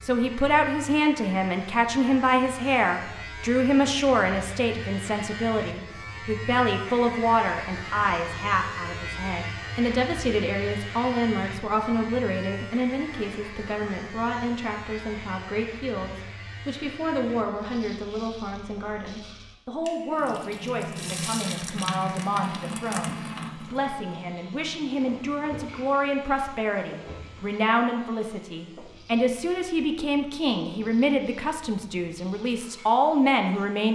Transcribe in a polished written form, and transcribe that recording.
So he put out his hand to him, and catching him by his hair, drew him ashore in a state of insensibility, with belly full of water and eyes half out of his head. In the devastated areas, all landmarks were often obliterated, and in many cases the government brought in tractors and plowed great fields, which before the war were hundreds of little farms and gardens. The whole world rejoiced in the coming of Kamar al-Zaman to the throne, blessing him and wishing him endurance, glory, and prosperity, renown and felicity. And as soon as he became king, he remitted the customs dues and released all men who remained